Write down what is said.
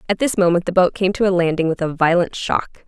At this moment, the boat came to a landing with a violent shock.